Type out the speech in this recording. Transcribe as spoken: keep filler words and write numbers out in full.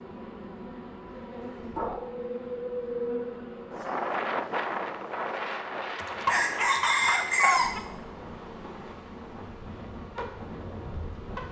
(no speech)